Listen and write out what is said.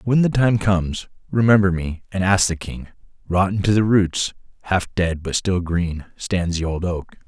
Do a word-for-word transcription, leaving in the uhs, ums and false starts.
When the time comes, remember me and ask the king. Rotten to the roots, half dead but still green, stands the old oak.